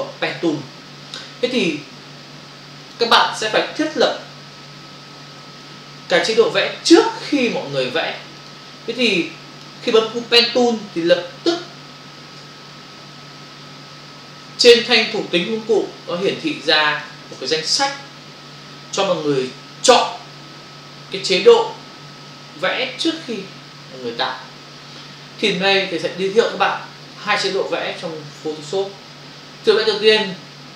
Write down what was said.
Pantone. Thế thì các bạn sẽ phải thiết lập cái chế độ vẽ trước khi mọi người vẽ. Thế thì khi bấm Pantone thì lập tức trên thanh thuộc tính công cụ nó hiển thị ra một cái danh sách cho mọi người chọn cái chế độ vẽ trước khi mọi người tạo. Thì hôm nay thầy sẽ giới thiệu các bạn hai chế độ vẽ trong Photoshop. Chế độ vẽ đầu tiên